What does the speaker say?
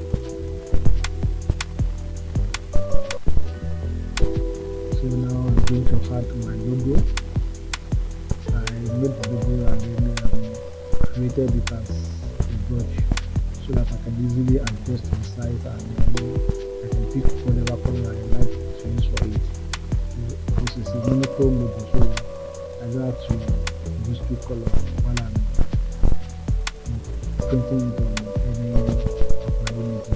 So now I'm going to add my logo. I made the logo and then created it as a brush so that I can easily adjust the size and I can pick whatever color I like to use for it. This is a monochrome logo, so I don't have to use two colors while I'm printing it on any of my images.